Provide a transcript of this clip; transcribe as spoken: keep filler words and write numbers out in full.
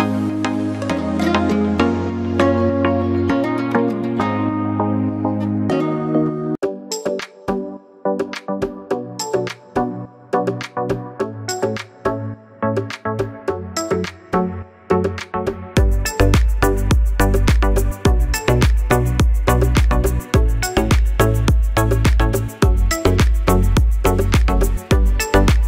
(no speech)